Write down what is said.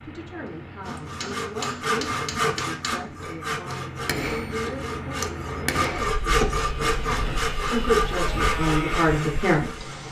To determine how and what basis the request is on good judgment on the part of the parent.